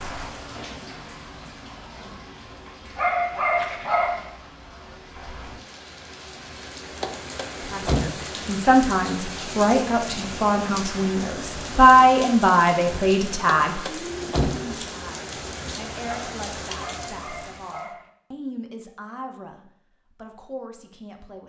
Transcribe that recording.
And sometimes right up to the farmhouse windows. By and by, they played tag. And Eric liked that best of all. My name is Ira, but of course you can't play with